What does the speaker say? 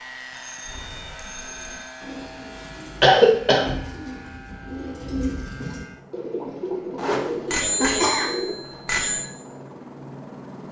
(no speech)